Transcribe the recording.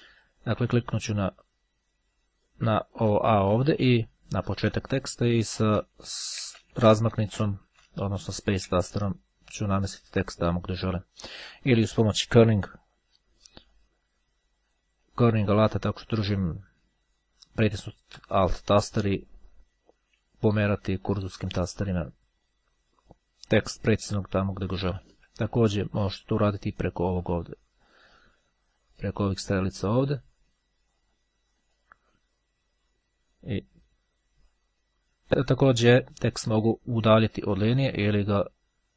Dakle, kliknut ću na ovo A ovdje i na početak teksta i sa razmaknicom, odnosno space tasterom, ću namjestiti tekst tamo gdje želim. Ili uz pomoć kerning alata, tako što držim pritisnut alt taster i pomerati kurzorskim tasterima tekst preciznog tamo gdje ga želim. Također možete to uraditi i preko ovog ovdje. Preko ovih strelica ovdje. I također tekst mogu udaljiti od linije ili ga